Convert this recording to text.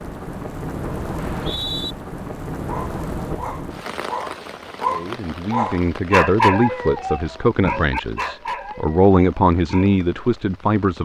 And weaving together the leaflets of his coconut branches, or rolling upon his knee the twisted fibers of